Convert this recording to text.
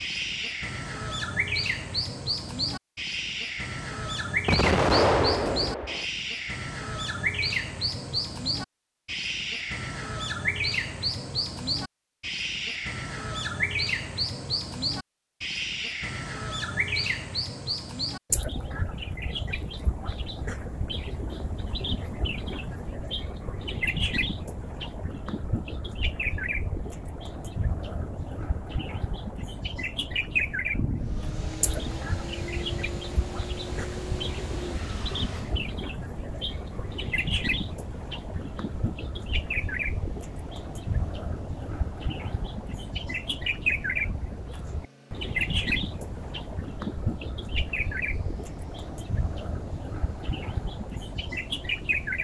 (no speech)